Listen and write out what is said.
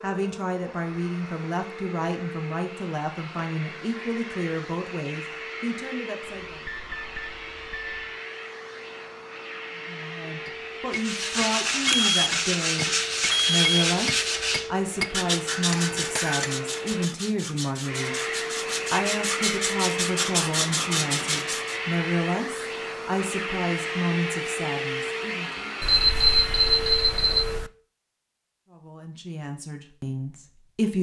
Having tried it by reading from left to right and from right to left and finding it equally clear both ways, he turned it upside down. What you brought me that day. Nevertheless, I surprised moments of sadness, even tears in Marguerite. I asked her the cause of her trouble, and she answered, nevertheless, I surprised moments of sadness, even trouble, and she answered, if you